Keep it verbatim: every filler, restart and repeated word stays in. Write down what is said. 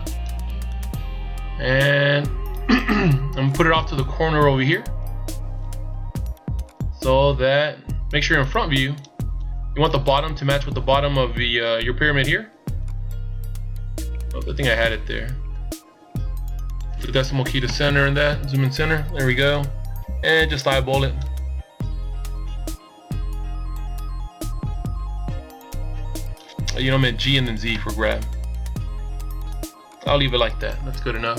And I'm gonna put it off to the corner over here, so that make sure in front view you want the bottom to match with the bottom of the uh, your pyramid here. Oh, I think I had it there. The decimal key to center and that zoom in center. There we go, and just eyeball it. You know, I meant G and then Z for grab. I'll leave it like that. That's good enough.